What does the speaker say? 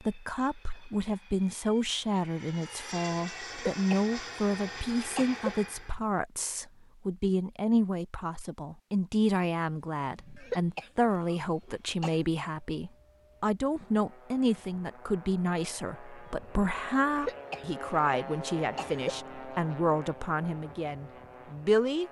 The cup would have been so shattered in its fall that no further piecing of its parts would be in any way possible. Indeed, I am glad, and thoroughly hope that she may be happy. I don't know anything that could be nicer, but perhaps, he cried when she had finished, and whirled upon him again. Billy,